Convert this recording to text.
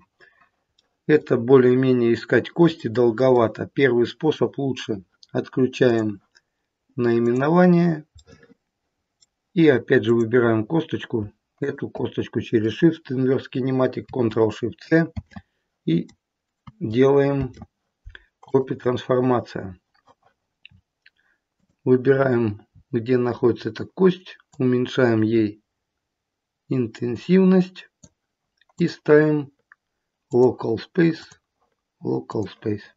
Это более-менее искать кости долговато. Первый способ лучше. Отключаем наименование. И опять же выбираем косточку. Эту косточку через Shift Inverse Kinematic, Ctrl-Shift-C. И делаем Copy трансформация. Выбираем, где находится эта кость. Уменьшаем ей интенсивность. И ставим Local Space.